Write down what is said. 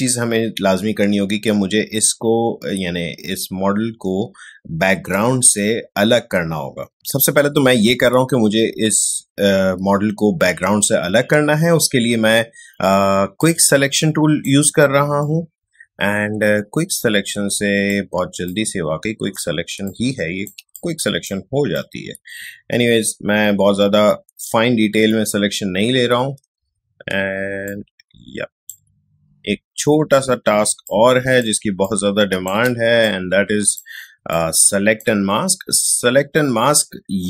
चीज़ हमें लाजमी करनी होगी कि मुझे इसको यानी इस मॉडल को बैकग्राउंड से अलग करना होगा। सबसे पहले तो मैं ये कर रहा हूँ कि मुझे इस मॉडल को बैकग्राउंड से अलग करना है। उसके लिए मैं क्विक सिलेक्शन टूल यूज़ कर रहा हूँ एंड क्विक सिलेक्शन से बहुत जल्दी से, वाकई क्विक सिलेक्शन ही है ये, क्विक सिलेक्शन हो जाती है। एनीवेज मैं बहुत ज़्यादा फाइन डिटेल में सिलेक्शन नहीं ले रहा हूँ एंड या एक छोटा सा टास्क और है जिसकी बहुत ज़्यादा डिमांड है and that is select and mask. Select and mask